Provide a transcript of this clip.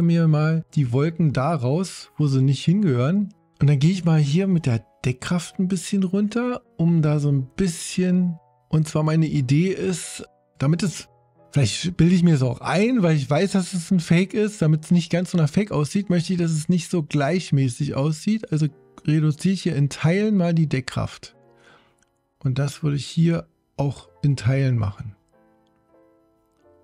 mir mal die Wolken da raus, wo sie nicht hingehören. Und dann gehe ich mal hier mit der Deckkraft ein bisschen runter, um da so ein bisschen, und zwar meine Idee ist, damit es, vielleicht bilde ich mir das auch ein, weil ich weiß, dass es ein Fake ist, damit es nicht ganz so nach Fake aussieht, möchte ich, dass es nicht so gleichmäßig aussieht. Also reduziere ich hier in Teilen mal die Deckkraft. Und das würde ich hier auch in Teilen machen.